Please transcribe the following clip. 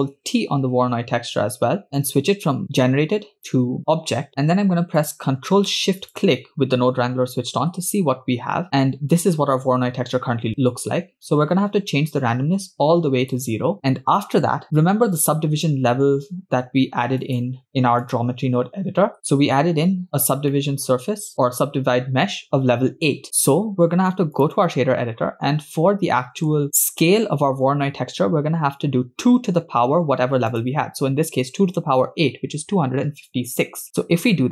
T on the Voronoi texture as well and switch it from generated to object. And then I'm going to press Ctrl-Shift-Click with the node wrangler switched on to see what we have. And this is what our Voronoi texture currently looks like. So we're going to have to change the randomness all the way to 0. And after that, remember the subdivision level that we added in our geometry node editor. So we added in a subdivision surface or subdivide mesh of level 8. So we're going to have to go to our shader editor, and for the actual scale of our Voronoi texture, we're going to have to do 2 to the power whatever level we had. So in this case, 2 to the power 8, which is 256. So if we do